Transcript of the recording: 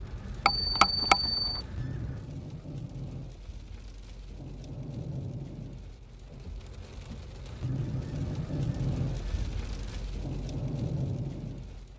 (no speech)